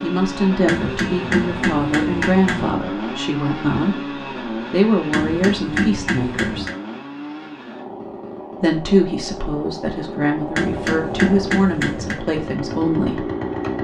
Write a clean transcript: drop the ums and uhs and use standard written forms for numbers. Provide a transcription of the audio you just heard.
"He must endeavor to become your father and grandfather," she went on. "They were warriors and feast-makers." Then, too, he supposed that his grandmother referred to his ornaments and playthings only.